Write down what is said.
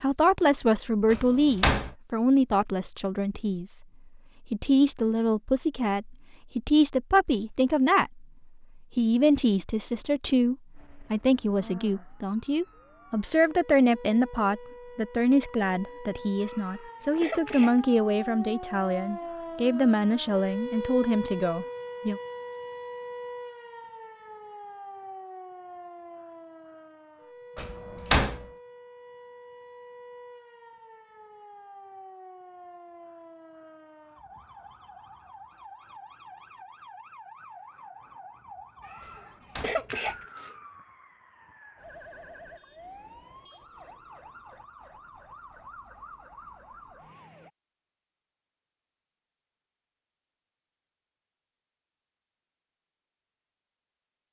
How thoughtless was Roberto Lies, for only thoughtless children tease. He teased the little pussy cat, he teased the puppy, think of that! He even teased his sister too. I think he was a goop, don't you? Observe the turnip in the pot, the tern is glad that he is not. So he took the monkey away from the Italian, gave the man a shilling, and told him to go.